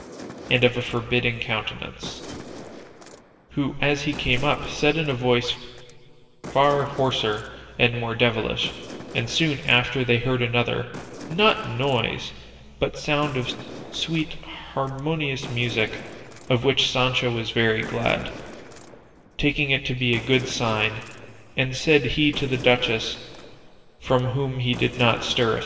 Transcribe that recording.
and of a forbidding countenance, who, as he came up, said in a voice far hoarser and more devilish, and soon after they heard another, not noise, but sound of sweet harmonious music, of which Sancho was very glad, taking it to be a good sign, and said he to the Duchess, from whom he did not stir